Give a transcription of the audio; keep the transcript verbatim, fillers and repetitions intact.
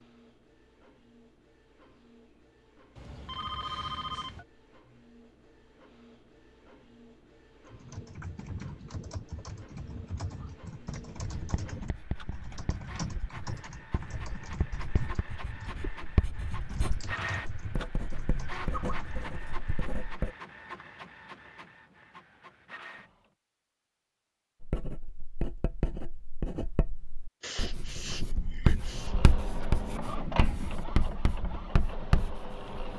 (no speech)